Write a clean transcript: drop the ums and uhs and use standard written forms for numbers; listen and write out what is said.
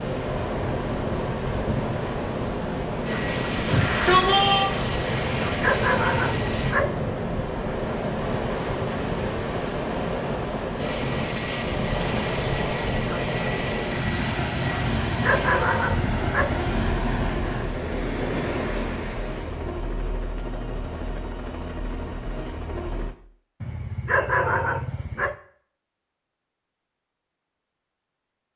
(no speech)